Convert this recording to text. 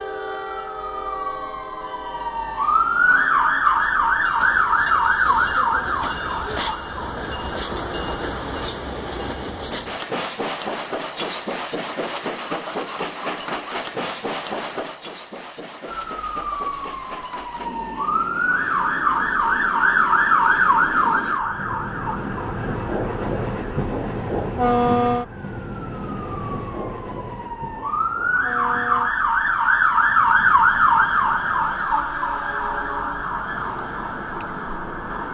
(no speech)